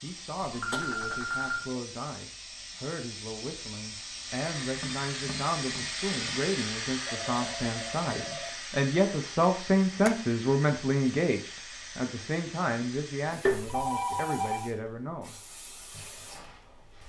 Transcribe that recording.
He saw the Jew with his half-closed eyes, heard his low whistling, and recognized the sound of the spoon grating against the saucepan's side. And yet the self-same senses were mentally engaged, at the same time in busy action with almost everybody he had ever known.